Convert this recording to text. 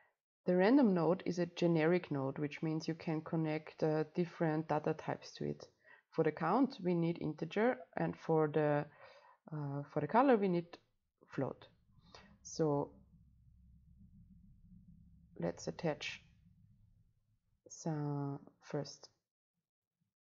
The random node is a generic node, which means you can connect different data types to it. For the count, we need integer, and for the color, we need float. So let's attach some first